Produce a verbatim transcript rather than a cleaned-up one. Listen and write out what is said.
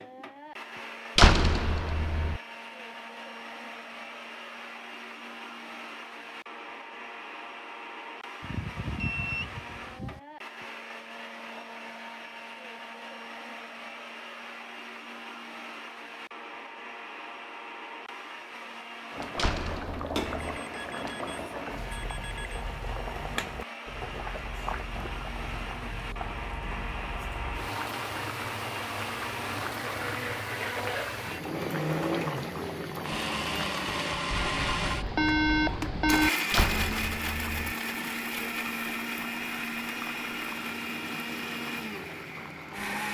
(no speech)